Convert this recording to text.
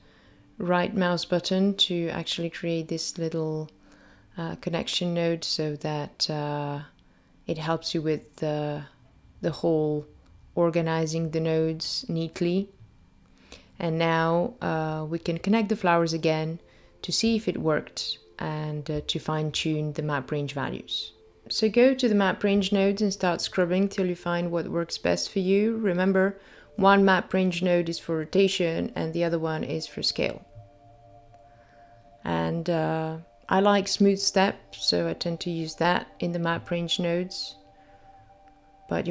right mouse button to actually create this little connection node so that it helps you with the whole organizing the nodes neatly. And now we can connect the flowers again to see if it worked and to fine-tune the map range values. So go to the map range nodes and start scrubbing till you find what works best for you. Remember, one map range node is for rotation and the other one is for scale. And I like smooth step, so I tend to use that in the map range nodes.